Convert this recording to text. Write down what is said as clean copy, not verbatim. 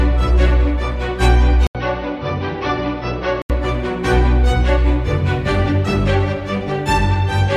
(no speech)